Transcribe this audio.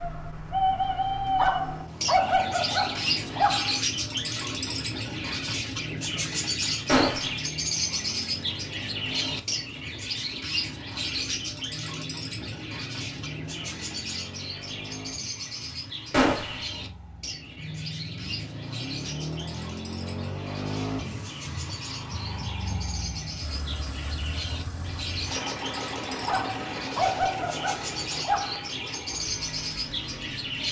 (no speech)